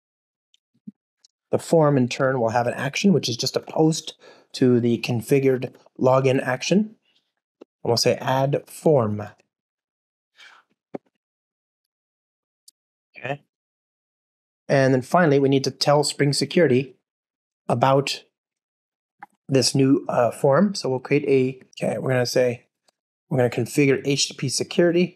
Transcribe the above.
The form in turn will have an action, which is just a post to the configured login action. And we'll say add form. Okay. And then finally, we need to tell Spring Security about this new form. So we'll create we're going to configure HTTP security.